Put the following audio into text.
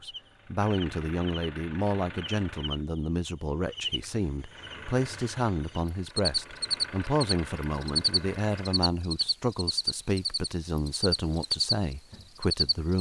bowing to the young lady more like a gentleman than the miserable wretch he seemed, placed his hand upon his breast, and pausing for a moment with the air of a man who struggles to speak but is uncertain what to say, quitted the room.